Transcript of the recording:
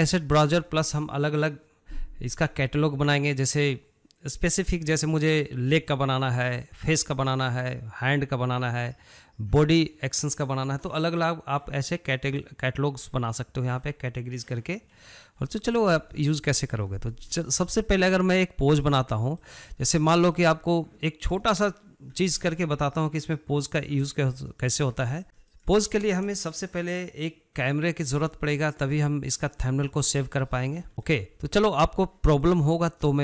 Asset browser plus हम अलग अलग इसका कैटलॉग बनाएंगे, जैसे स्पेसिफिक, जैसे मुझे लेग का बनाना है, फेस का बनाना है, हैंड का बनाना है, बॉडी एक्शंस का बनाना है, तो अलग अलग आप ऐसे कैटलॉग्स बना सकते हो यहाँ पे कैटेगरीज करके। और तो चलो आप यूज़ कैसे करोगे, तो सबसे पहले अगर मैं एक पोज बनाता हूँ, जैसे मान लो कि आपको एक छोटा सा चीज़ करके बताता हूँ कि इसमें पोज का यूज़ कैसे होता है। पोज के लिए हमें सबसे पहले एक कैमरे की ज़रूरत पड़ेगा, तभी हम इसका थंबनेल को सेव कर पाएंगे। ओके, तो चलो आपको प्रॉब्लम होगा तो मैं